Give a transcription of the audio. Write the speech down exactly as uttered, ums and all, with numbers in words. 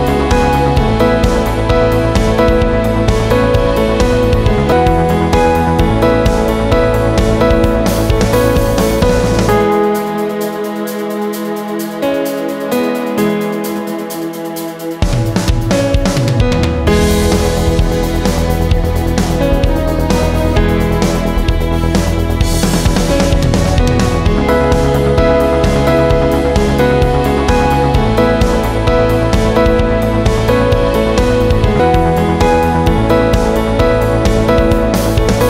(no speech)